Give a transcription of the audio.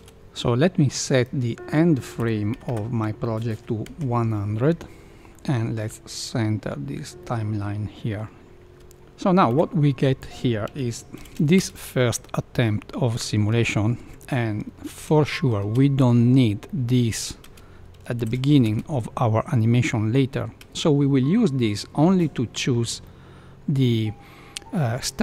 So let me set the end frame of my project to 100 and let's center this timeline here. So now what we get here is this first attempt of simulation, and for sure we don't need this at the beginning of our animation later. So we will use this only to choose the